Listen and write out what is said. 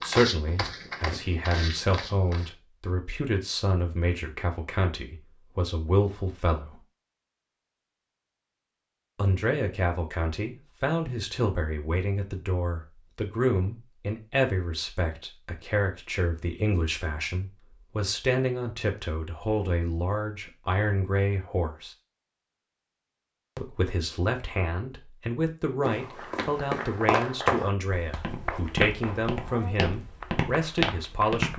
Certainly, as he had himself owned, the reputed son of Major Cavalcanti was a willful fellow. Andrea Cavalcanti found his tilbury waiting at the door. The groom, in every respect a caricature of the English fashion, was standing on tiptoe to hold a large iron gray horse. With his left hand and with the right held out the reins to Andrea, who, taking them from him, rested his polished